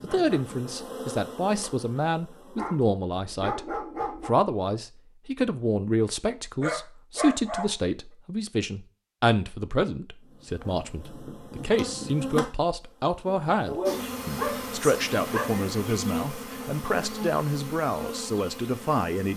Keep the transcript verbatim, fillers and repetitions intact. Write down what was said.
The third inference is that Weiss was a man with normal eyesight, for otherwise he could have worn real spectacles suited to the state of his vision. "And for the present," said Marchmont, "the case seems to have passed out of our hands." Stretched out the corners of his mouth and pressed down his brows so as to defy any